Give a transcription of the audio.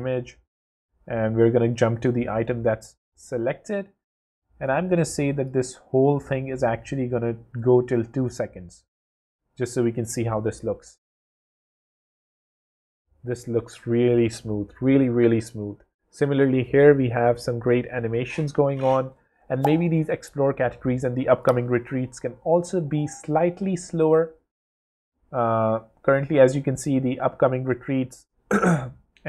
image, and we're going to jump to the item that's selected, and I'm going to say that this whole thing is actually going to go till 2 seconds, just so we can see how this looks. This looks really smooth, really smooth. Similarly, here we have some great animations going on, and maybe these explore categories and the upcoming retreats can also be slightly slower. Currently, as you can see, the upcoming retreats